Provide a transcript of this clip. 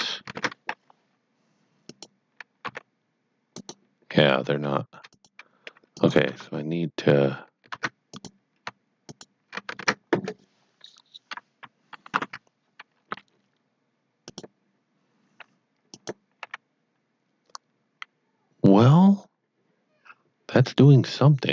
Yeah, they're not. Okay, so I need to well, that's doing something.